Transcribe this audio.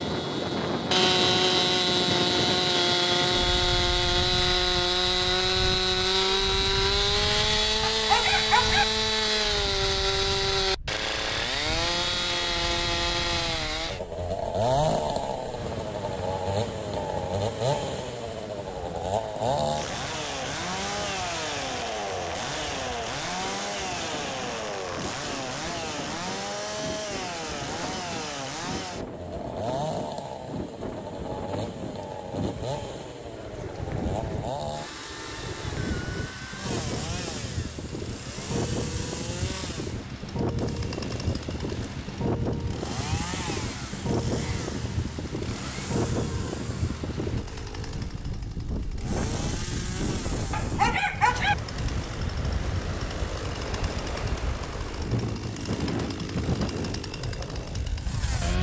(no speech)